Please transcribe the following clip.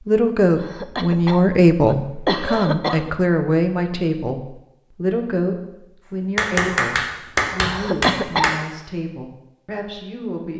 Little goat, when you are able, come and clear away my table. Little goat, when you're able, remove my nice table. Perhaps you will be